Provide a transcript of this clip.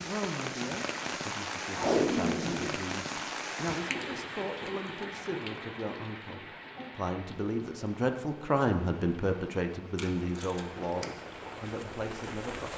Well, Nadia, said Mrs. Witherton, balancing the peas, now if you just thought a little considerate of your uncle, applying to believe that some dreadful crime had been perpetrated within these old walls, and that the place had never got